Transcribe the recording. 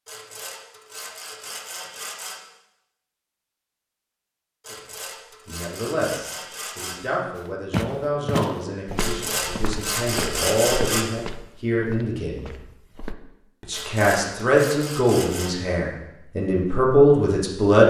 Nevertheless, it is doubtful whether Jean Valjean was in a condition to disentangle all that we have here indicated, which cast threads of gold in his hair, and empurpled with its blood